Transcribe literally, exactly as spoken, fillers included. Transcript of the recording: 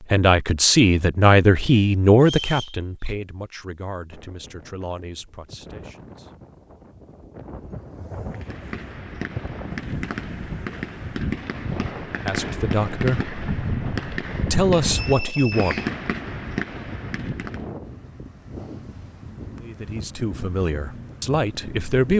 and I could see that neither he nor the captain paid much regard to Mister Trelawney's protestations. Asked the doctor, "Tell us what you want." That he's too familiar. Slight, if there be